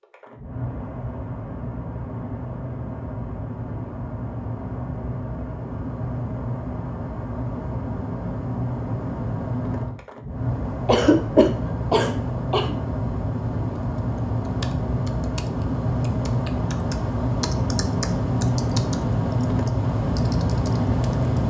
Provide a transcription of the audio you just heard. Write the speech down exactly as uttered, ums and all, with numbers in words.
(no speech)